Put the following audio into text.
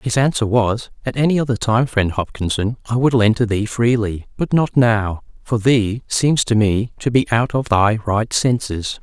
His answer was, "At any other time, friend Hopkinson, I would lend to thee freely, but not now, for thee seems to me to be out of thy right senses."